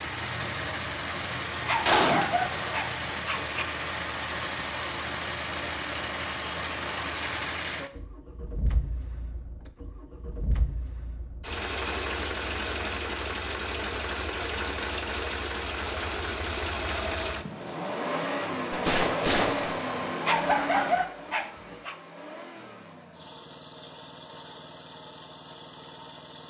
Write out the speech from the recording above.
(no speech)